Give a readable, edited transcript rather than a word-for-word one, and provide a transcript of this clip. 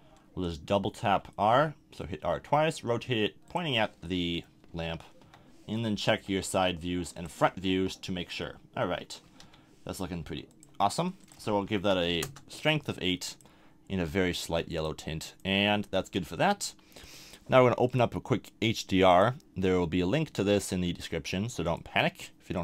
We'll just double tap R, so hit R twice, rotate it, pointing at the lamp, and then check your side views and front views to make sure. All right, that's looking pretty awesome. So we'll give that a strength of 8 in a very slight yellow tint, and that's good for that. Now we're going to open up a quick HDR. There will be a link to this in the description, so don't panic if you don't